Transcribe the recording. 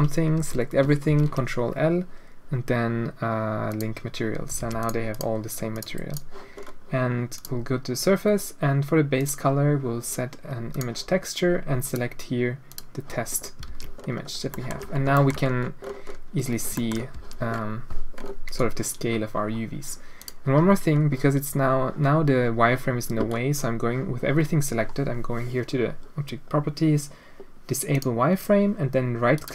something, select everything, Control L, and then link materials. So now they have all the same material. And we'll go to the surface, and for the base color we'll set an image texture and select here the test image that we have. And now we can easily see sort of the scale of our UVs. And one more thing, because it's now the wireframe is in the way, so I'm going with everything selected, I'm going here to the object properties, disable wireframe, and then right